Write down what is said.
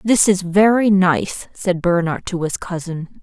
"This is very nice," said Bernard to his cousin.